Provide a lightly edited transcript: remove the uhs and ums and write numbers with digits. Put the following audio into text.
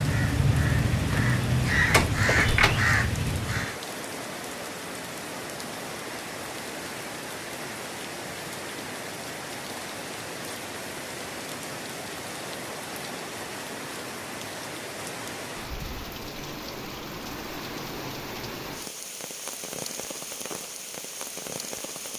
(no speech)